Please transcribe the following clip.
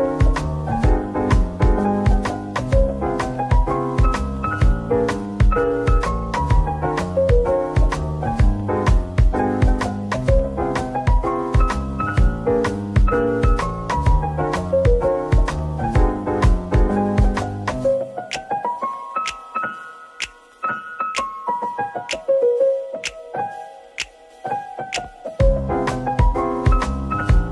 (no speech)